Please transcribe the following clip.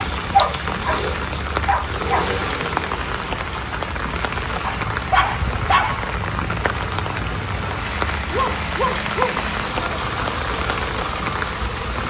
(no speech)